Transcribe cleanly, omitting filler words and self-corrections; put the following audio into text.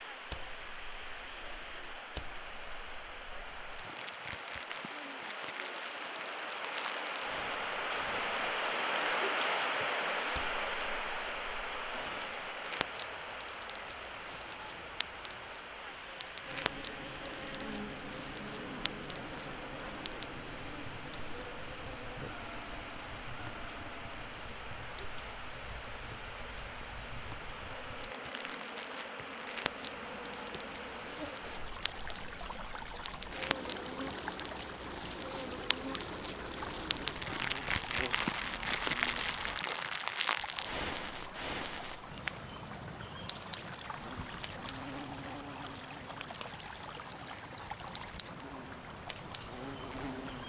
(no speech)